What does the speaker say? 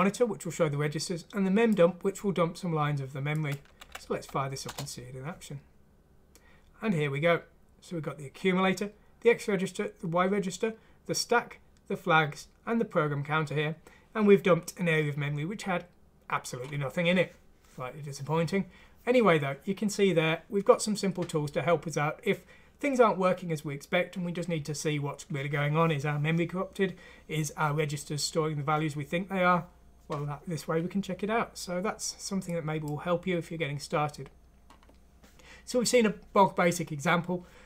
monitor, which will show the registers, and the memdump, which will dump some lines of the memory. So let's fire this up and see it in action. And here we go. So we've got the accumulator, the X register, the Y register, the stack, the flags, and the program counter here. And we've dumped an area of memory which had absolutely nothing in it. Slightly disappointing. Anyway though, you can see there we've got some simple tools to help us out if things aren't working as we expect and we just need to see what's really going on. Is our memory corrupted? Is our registers storing the values we think they are? Well, this way we can check it out. So that's something that maybe will help you if you're getting started. So we've seen a bulk basic example.